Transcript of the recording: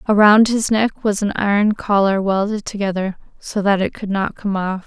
Around his neck was an iron collar welded together so that it could not come off.